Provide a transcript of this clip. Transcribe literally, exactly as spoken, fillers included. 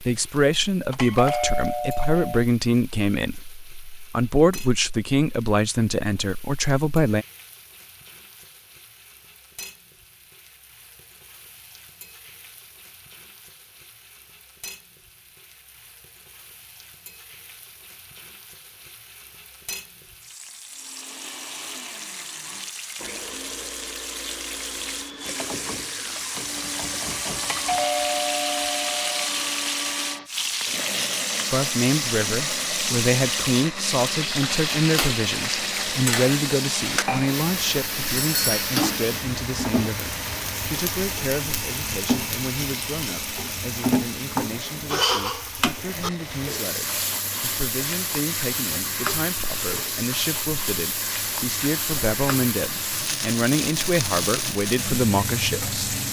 The expiration of the above term, a pirate brigantine came in, on board which the king obliged them to enter or travel by land. Above named river, where they had cleaned, salted, and took in their provisions, and were ready to go to sea, when a large ship appeared in sight and stood into the same river. He took great care of his education, and when he was grown up, as he had an inclination to the sea, he put him the king's letter. His provisions being taken in, the time proper, and the ship well fitted, he steered for Bab el Mandeb, and running into a harbor, waited for the Malca ships.